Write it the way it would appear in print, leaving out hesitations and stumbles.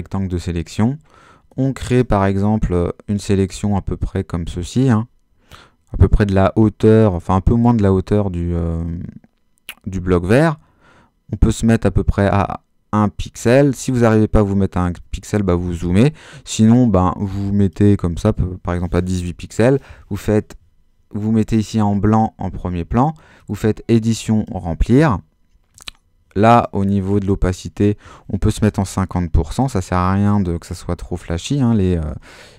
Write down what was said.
rectangle de sélection. On crée par exemple une sélection à peu près comme ceci, hein, à peu près de la hauteur, enfin un peu moins de la hauteur du bloc vert. On peut se mettre à peu près à 1 pixel. Si vous n'arrivez pas à vous mettre à 1 pixel, bah vous zoomez. Sinon, bah, vous mettez comme ça, par exemple à 18 pixels. Vous mettez ici en blanc en premier plan. Vous faites édition, remplir. Là, au niveau de l'opacité, on peut se mettre en 50%. Ça sert à rien que ça soit trop flashy, hein,